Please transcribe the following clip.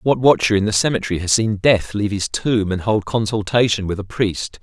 What watcher in the cemetery has seen death leave his tomb and hold consultation with a priest?